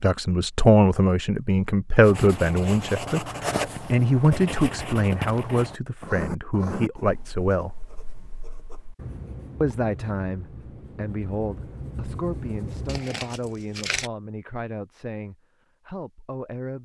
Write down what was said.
Jackson was torn with emotion at being compelled to abandon Winchester, and he wanted to explain how it was to the friend whom he liked so well. It was thy time, and behold, a scorpion stung the Badawi in the palm, and he cried out, saying, "Help, O Arab!"